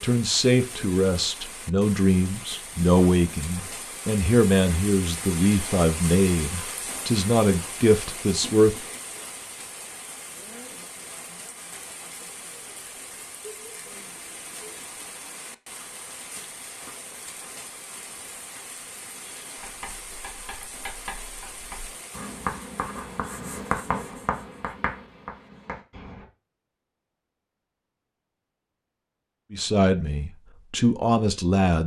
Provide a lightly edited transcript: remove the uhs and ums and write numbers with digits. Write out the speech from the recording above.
Turn safe to rest, no dreams, no waking. And here, man, here's the wreath I've made. 'Tis not a gift that's worth beside me, two honest lads